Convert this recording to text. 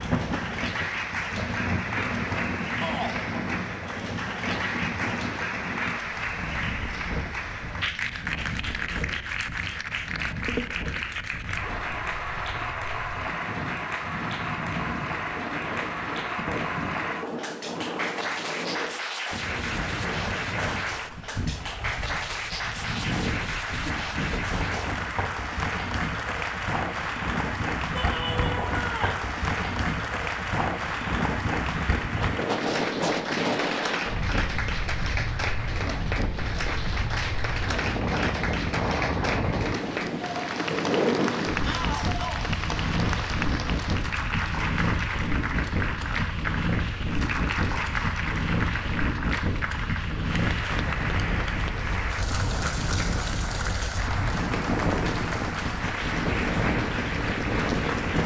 (no speech)